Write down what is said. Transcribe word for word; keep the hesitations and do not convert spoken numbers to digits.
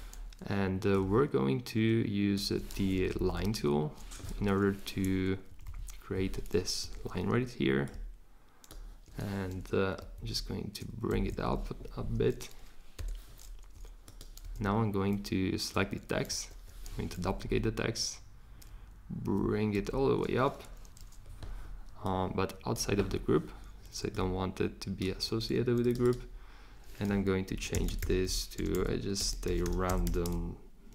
And uh, we're going to use the line tool in order to create this line right here. And uh, I'm just going to bring it up a bit. Now I'm going to select the text, I'm going to duplicate the text, bring it all the way up, um, but outside of the group, so I don't want it to be associated with the group. And I'm going to change this to uh, just a random